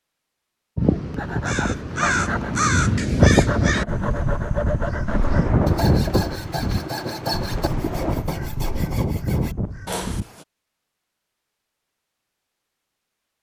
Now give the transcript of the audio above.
(no speech)